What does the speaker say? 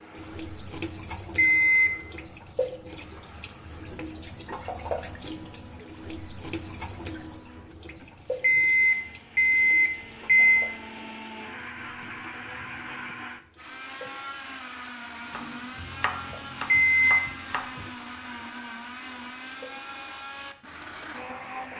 (no speech)